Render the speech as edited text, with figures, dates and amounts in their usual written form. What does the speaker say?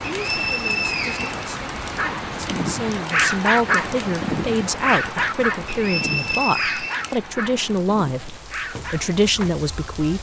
Saying the symbolical figure fades out at critical periods in the plot, like tradition alive, a tradition that was bequeathed